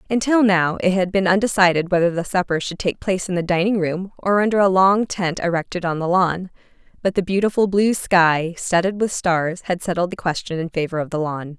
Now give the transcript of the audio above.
Until now, it had been undecided whether the supper should take place in the dining room or under a long tent erected on the lawn, but the beautiful blue sky, studded with stars, had settled the question in favor of the lawn.